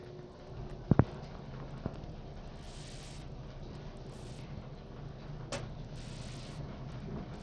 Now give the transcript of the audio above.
(no speech)